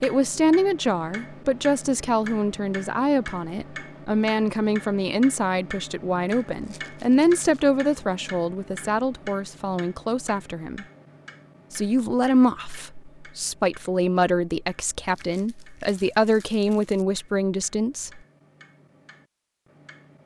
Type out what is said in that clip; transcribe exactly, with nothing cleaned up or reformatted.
It was standing ajar, but just as Calhoun turned his eye upon it, a man coming from the inside pushed it wide open, and then stepped over the threshold with a saddled horse following close after him. "So you've let him off," spitefully muttered the ex-captain, as the other came within whispering distance.